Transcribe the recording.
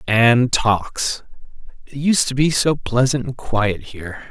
and talks. It used to be so pleasant and quiet here.